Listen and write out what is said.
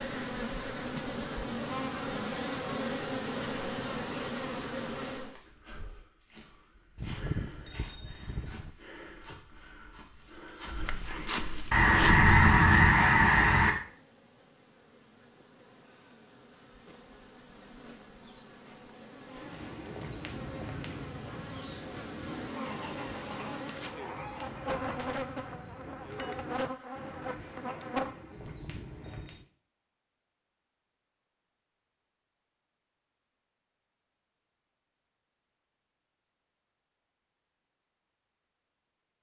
(no speech)